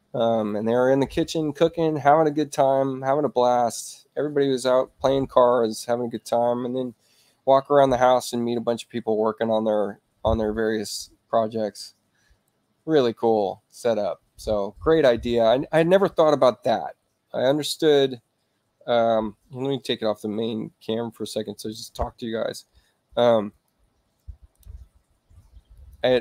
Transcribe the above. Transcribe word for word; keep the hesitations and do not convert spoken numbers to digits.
Um, and they were in the kitchen cooking, having a good time, having a blast. Everybody was out playing cards, having a good time, and then walk around the house and meet a bunch of people working on their on their various projects. Really cool setup. So great idea. I, I never thought about that. I understood. Um, let me take it off the main camera for a second so I just talk to you guys. Um,